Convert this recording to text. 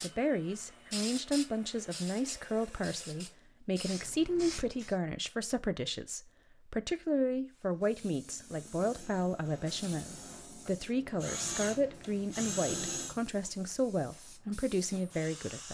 The berries, arranged on bunches of nice curled parsley, make an exceedingly pretty garnish for supper dishes, particularly for white meats like boiled fowl à la béchamel. The three colours, scarlet, green and white, contrasting so well and producing a very good effect.